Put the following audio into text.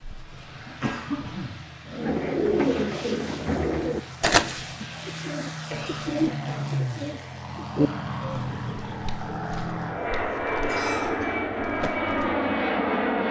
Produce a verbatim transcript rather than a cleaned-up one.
(no speech)